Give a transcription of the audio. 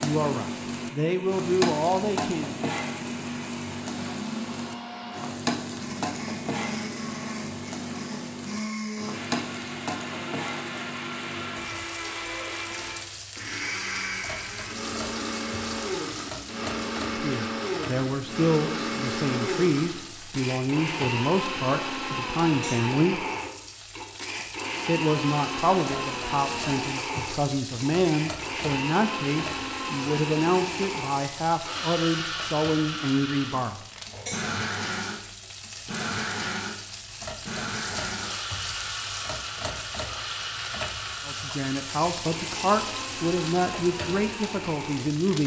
You are right. They will do all they can. There were still the same trees, belonging for the most part to the pine family. It was not probable that Pop scented the presence of man, so in that case, he would have announced it by half-uttered, sullen, angry bark. Granite house, but the cart would have met with great difficulties in moving